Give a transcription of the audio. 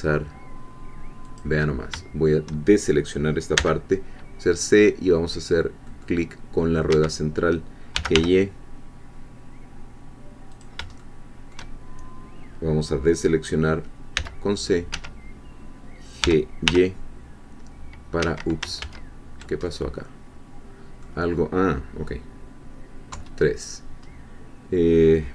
vean nomás, voy a deseleccionar esta parte, hacer C y vamos a hacer clic con la rueda central, que Y. Vamos a deseleccionar con C, G, Y, para, ups, ¿qué pasó acá? Algo, ok, 3.